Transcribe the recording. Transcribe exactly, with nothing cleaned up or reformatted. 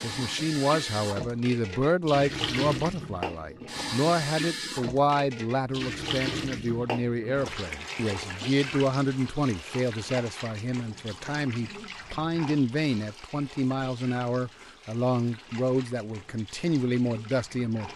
This machine was, however, neither bird-like nor butterfly-like, nor had it the wide lateral expansion of the ordinary airplane. The race geared to one hundred twenty failed to satisfy him, and for a time he pined in vain at twenty miles an hour along roads that were continually more dusty and more